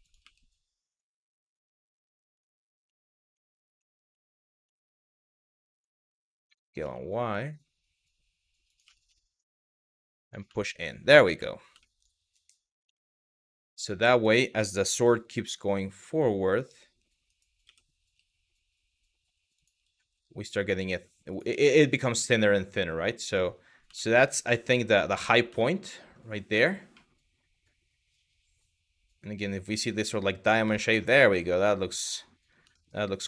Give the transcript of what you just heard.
Scale on Y. And push in. There we go. So that way, as the sword keeps going forward, we start getting it becomes thinner and thinner, right? So that's, I think, the high point right there. And again, if we see this sort of like diamond shape, there we go. That looks